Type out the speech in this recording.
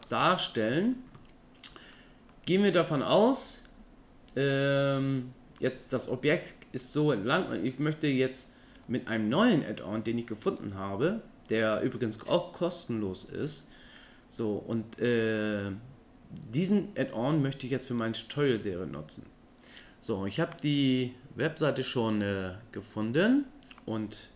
darstellen. Gehen wir davon aus, jetzt das Objekt ist so entlang und ich möchte jetzt mit einem neuen Add-on, den ich gefunden habe, der übrigens auch kostenlos ist, so, und diesen Add-on möchte ich jetzt für meine Tutorial-Serie nutzen. So, ich habe die Webseite schon gefunden und